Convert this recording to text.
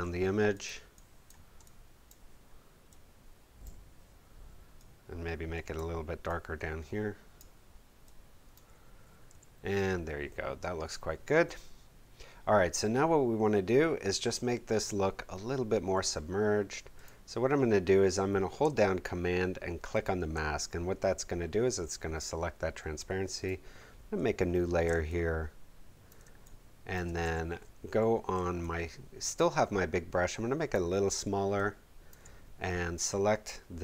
on the image and maybe make it a little bit darker down here. And there you go. That looks quite good. Alright, so now what we want to do is just make this look a little bit more submerged. So what I'm going to do is I'm going to hold down Command and click on the mask, and what that's going to do is it's going to select that transparency. I'm going to make a new layer here and then go on my, still have my big brush, I'm going to make it a little smaller and select